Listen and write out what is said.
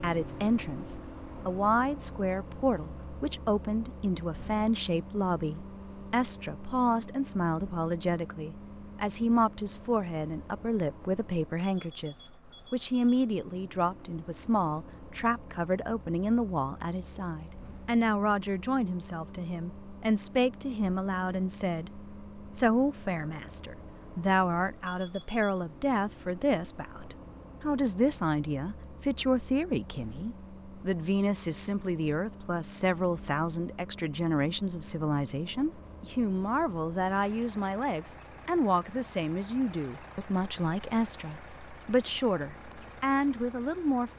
At its entrance, a wide square portal which opened into a fan-shaped lobby. Estra paused and smiled apologetically as he mopped his forehead and upper lip with a paper handkerchief, which he immediately dropped into a small, trap-covered opening in the wall at his side. And now Roger joined himself to him, and spake to him aloud and said, "So, fair master, thou art out of the peril of death for this bout. How does this idea fit your theory, Kimmie, that Venus is simply the Earth plus several thousand extra generations of civilization? You marvel that I use my legs and walk the same as you do, much like Estra, but shorter, and with a little more